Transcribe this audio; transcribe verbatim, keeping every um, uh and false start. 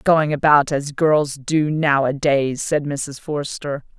"Going about as girls do nowadays," said Missus Forster.